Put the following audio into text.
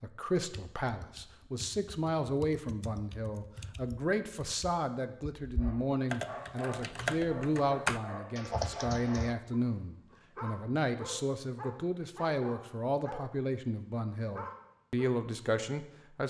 The Crystal Palace was 6 miles away from Bun Hill, a great facade that glittered in the morning and was a clear blue outline against the sky in the afternoon, and of a night a source of gratuitous fireworks for all the population of Bun Hill. Deal of discussion as